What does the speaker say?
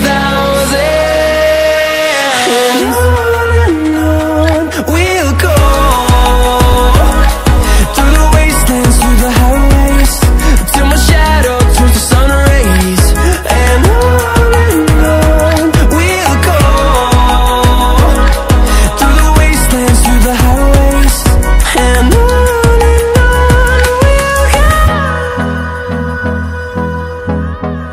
we'll go through the wastelands, through the highways, till my shadow turns to sun rays. And on we'll go through the wastelands, through the highways, and on we'll go.